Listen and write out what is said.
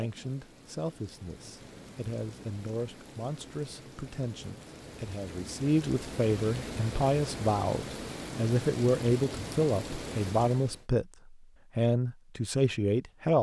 sanctioned selfishness. It has endorsed monstrous pretensions. It has received with favor impious vows, as if it were able to fill up a bottomless pit, and to satiate hell.